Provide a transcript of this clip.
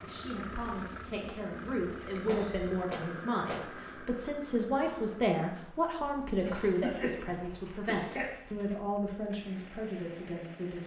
She had promised to take care of Ruth, it would have been more to his mind, but since his wife was there, what harm could accrue that his presence would prevent? With all the Frenchman's prejudice against the